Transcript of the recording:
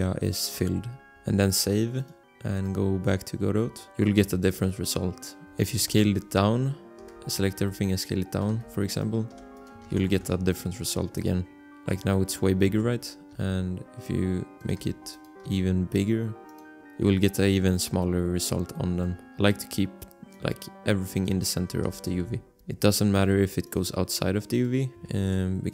is filled. And then save and go back to Godot. You'll get a different result. If you scale it down, select everything and scale it down, for example, you'll get a different result again. Like now it's way bigger, right? And if you make it even bigger, you will get an even smaller result on them. I like to keep like everything in the center of the UV. It doesn't matter if it goes outside of the UV,